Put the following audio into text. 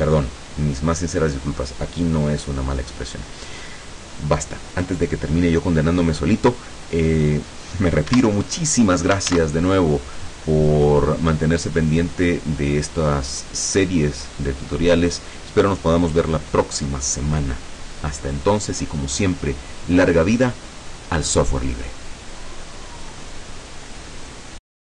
Perdón, mis más sinceras disculpas, aquí no es una mala expresión. Basta, antes de que termine yo condenándome solito, me retiro. Muchísimas gracias de nuevo por mantenerse pendiente de estas series de tutoriales. Espero nos podamos ver la próxima semana. Hasta entonces, y como siempre, larga vida al software libre.